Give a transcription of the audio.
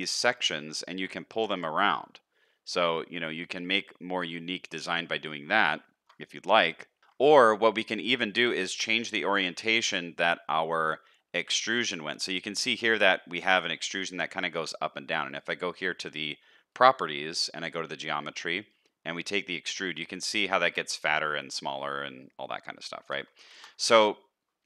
sections and you can pull them around. So, you can make more unique design by doing that if you'd like. Or what we can even do is change the orientation that our extrusion went. So you can see here that we have an extrusion that kind of goes up and down. And if I go here to the properties and I go to the geometry and we take the extrude, you can see how that gets fatter and smaller and all that kind of stuff, right? So